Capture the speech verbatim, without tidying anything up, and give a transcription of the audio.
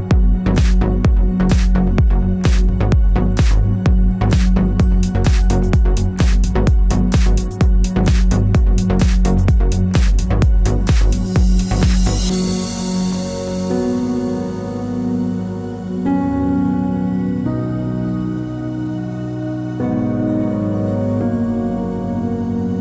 (no speech)